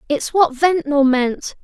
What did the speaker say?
It's what Ventnor meant.